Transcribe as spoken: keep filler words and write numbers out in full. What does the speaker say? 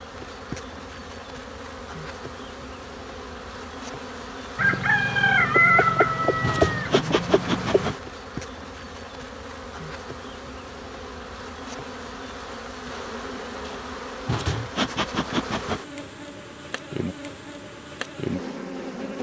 Mm, mm.